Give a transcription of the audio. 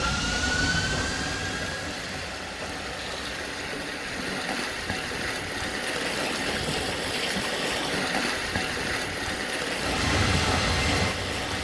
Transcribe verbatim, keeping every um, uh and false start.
(no speech)